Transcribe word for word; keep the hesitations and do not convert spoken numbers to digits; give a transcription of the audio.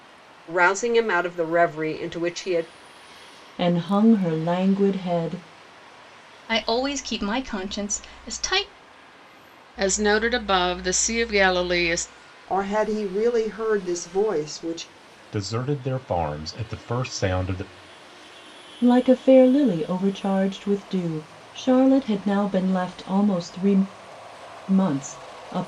rousing him out of the reverie into which he had, and hung her languid head. I always keep my conscience as tight. As noted above, the Sea of Galilee is... Or had he really heard this voice which deserted their farms at the first sound of the... Like a fair lily overcharged with dew, Charlotte had now been left almost three months